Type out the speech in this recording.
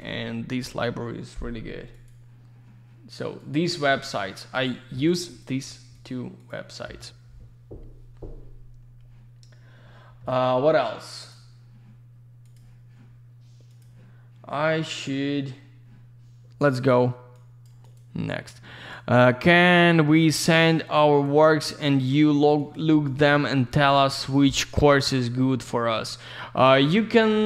and this library is really good. So these websites, I use these 2 websites. What else? Let's go next. Can we send our works and you look them and tell us which course is good for us? You can